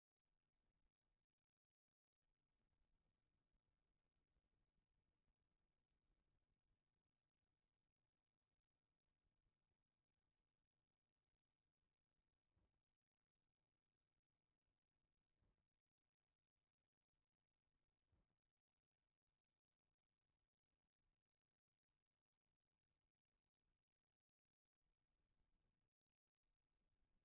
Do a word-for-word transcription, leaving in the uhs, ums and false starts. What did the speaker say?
(no speech)